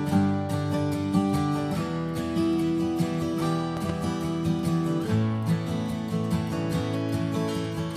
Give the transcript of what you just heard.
(no speech)